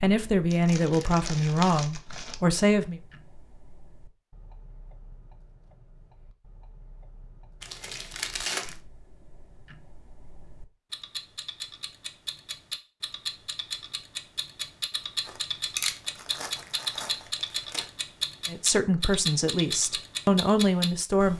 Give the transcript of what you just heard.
And if there be any that will proffer me wrong, or say of me, certain persons at least, known only when the storm